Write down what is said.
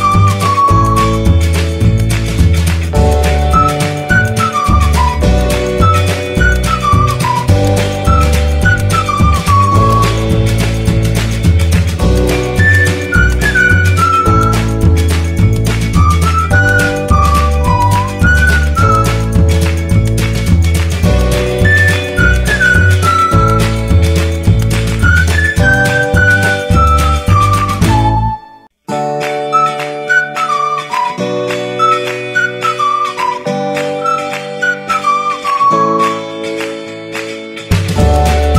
(no speech)